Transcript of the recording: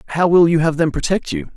How will you have them protect you?